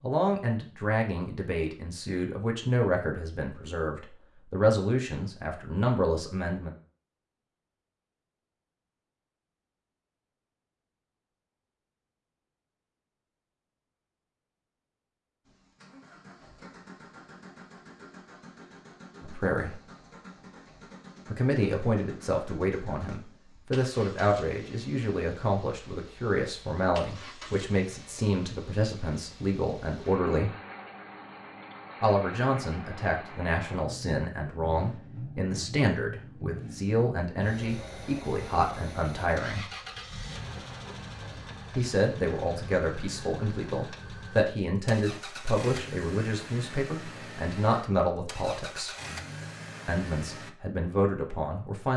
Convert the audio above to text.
A long and dragging debate ensued, of which no record has been preserved. The resolutions, after numberless amendments, Prairie. A committee appointed itself to wait upon him, for this sort of outrage is usually accomplished with a curious formality, which makes it seem to the participants legal and orderly. Oliver Johnson attacked the national sin and wrong in the Standard with zeal and energy equally hot and untiring. He said they were altogether peaceful and legal, that he intended to publish a religious newspaper and not to meddle with politics. Amendments had been voted upon were finally